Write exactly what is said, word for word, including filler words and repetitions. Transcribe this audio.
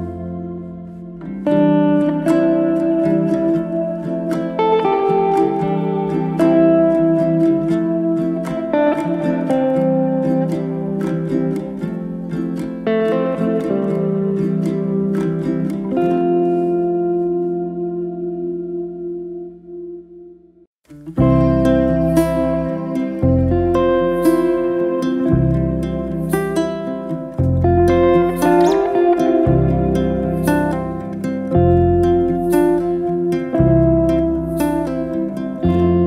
(no speech)